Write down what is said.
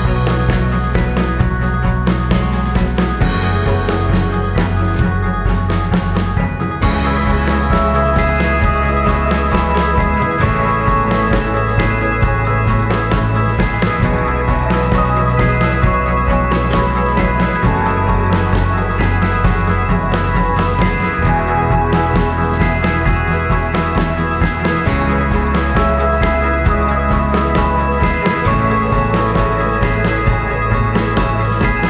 (no speech)